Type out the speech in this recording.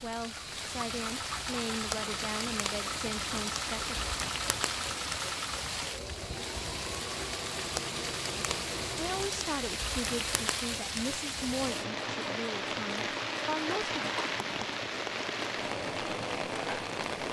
Well, sighed Anne, laying the letter down on the red sandstone steps. I always thought it was too good to be true that Mrs. Morton would really come, while most of the